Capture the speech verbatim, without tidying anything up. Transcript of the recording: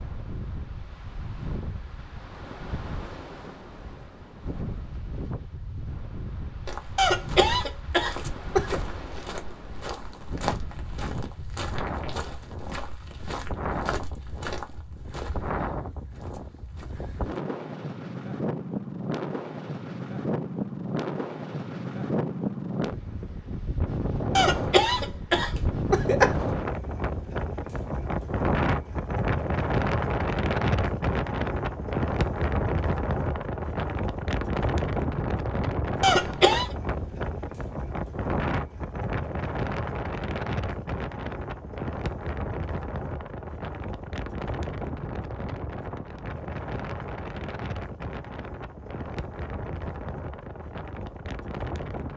(no speech)